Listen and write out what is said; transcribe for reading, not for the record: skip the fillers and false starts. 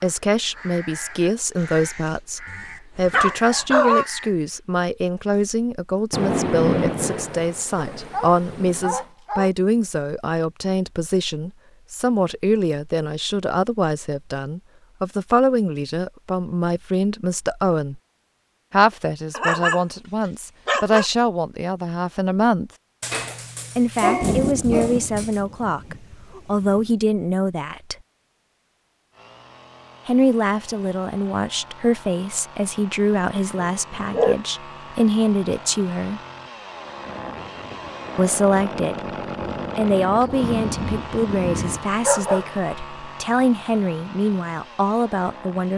as cash may be scarce in those parts. Have to trust you will excuse my enclosing a goldsmith's bill at 6 days' sight on Messrs. By doing so, I obtained possession, somewhat earlier than I should otherwise have done, of the following letter from my friend Mr. Owen. Half that is what I want at once, but I shall want the other half in a month. In fact, it was nearly 7 o'clock, although he didn't know that. Henry laughed a little and watched her face as he drew out his last package and handed it to her. Was selected, and they all began to pick blueberries as fast as they could, telling Henry, meanwhile, all about the wonderful